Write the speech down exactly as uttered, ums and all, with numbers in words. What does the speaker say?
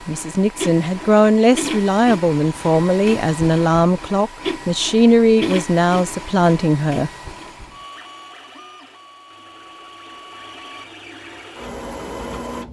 Missus Nixon had grown less reliable than formerly as an alarm clock. Machinery was now supplanting her.